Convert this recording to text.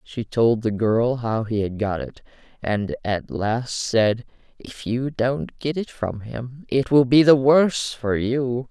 She told the girl how he had got it, and at last said, "If you don't get it from him, it will be the worse for you."